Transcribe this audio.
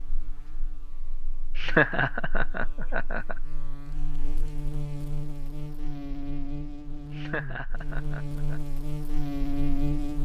(no speech)